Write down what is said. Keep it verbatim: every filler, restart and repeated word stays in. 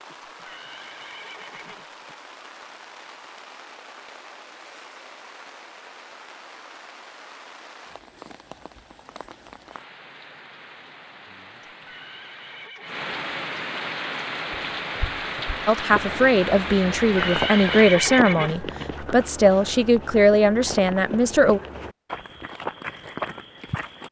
Felt half afraid of being treated with any greater ceremony, but still she could clearly understand that Mister Oak